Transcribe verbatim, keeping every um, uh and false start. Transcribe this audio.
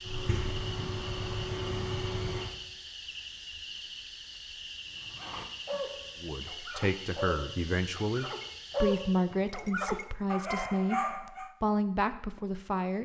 Would take to her eventually? Breathed Margaret in surprised dismay, falling back before the fire